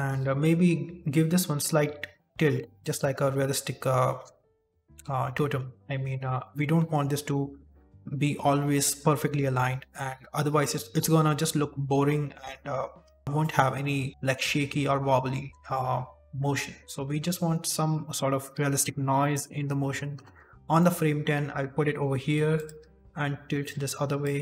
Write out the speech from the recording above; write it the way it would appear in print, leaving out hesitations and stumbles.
and maybe give this one slight tilt, just like a realistic totem. I mean, we don't want this to be always perfectly aligned, and otherwise it's gonna just look boring and won't have any like shaky or wobbly motion. So we just want some sort of realistic noise in the motion. On the frame 10, I'll put it over here and tilt this other way.